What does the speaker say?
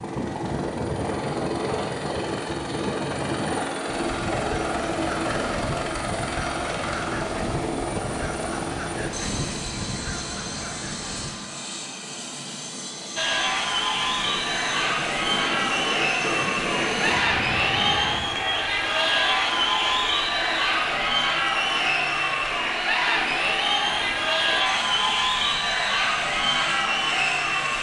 (no speech)